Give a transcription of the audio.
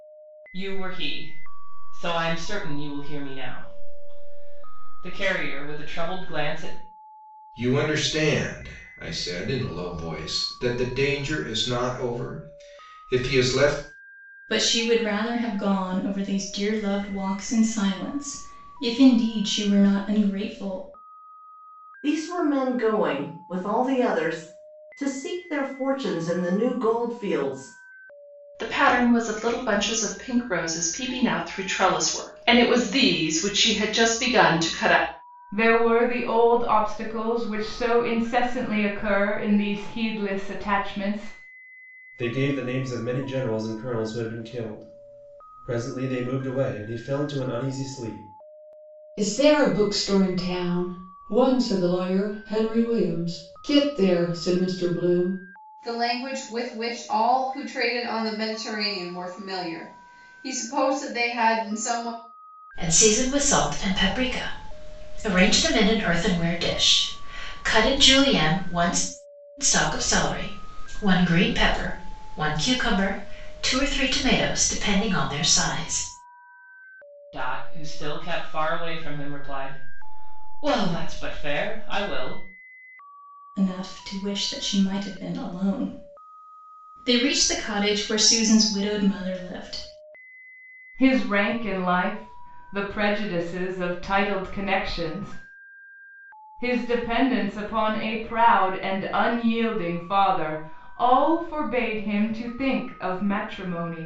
You were he, so I am certain you will hear me now. The carrier, with a troubled glance at me. You understand, I said in a low voice, that the danger is not over? If he is left... But she would rather have gone over these dear-loved walks in silence, if indeed she were not ungrateful. These were men going, with all the others, to seek their fortunes in the new gold fields. The pattern was of little bunches of pink roses peeping out through trellis work, and it was these which she had just begun to cut up. There were the old obstacles which so incessantly occur in these heedless attachments. They gave the names of many generals and colonels who had been killed. Presently they moved away, and he fell into an uneasy sleep. Is there a bookstore in town? One, said the lawyer, Henry Williams. Get there, said Mr. Bloom. The language with which all who traded on the Mediterranean were familiar. He supposed that they had in some way... And seasoned with salt and paprika. Arrange them in an earthenware dish. Cut in julienne 1 stalk of celery, 1 green pepper, 1 cucumber, 2 or 3 tomatoes, depending on their size. Dot, who still kept far away from him, replied, Well, that's but fair. I will. Enough to wish that she might have been alone. They reached the cottage where Susan's widowed mother lived. His rank in life, the prejudices of titled connections, his dependence upon a proud and unyielding father, all forbade him to think of matrimony.